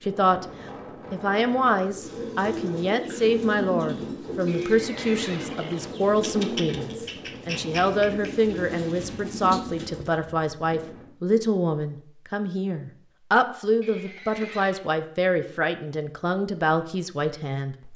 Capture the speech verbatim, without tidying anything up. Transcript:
She thought, "If I am wise, I can yet save my lord from the persecutions of these quarrelsome queens." And she held out her finger and whispered softly to the butterfly's wife, "Little woman, come here." Up flew the butterfly's wife, very frightened, and clung to Balki's white hand.